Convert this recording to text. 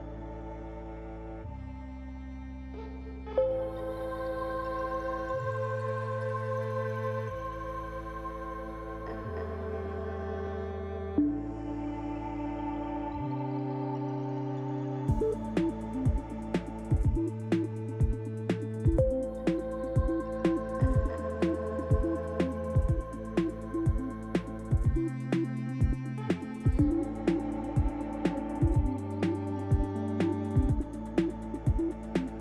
(no speech)